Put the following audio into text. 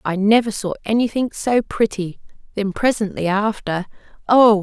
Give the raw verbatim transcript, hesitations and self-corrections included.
I never saw anything so pretty. Then presently after, oh,